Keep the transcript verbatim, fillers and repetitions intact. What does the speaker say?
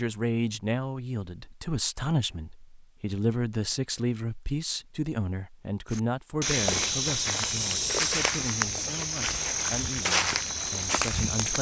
His rage now yielded to astonishment. He delivered the six livre piece to the owner, and could not forbear caressing the dog which had given him so much uneasiness and such an unpleasant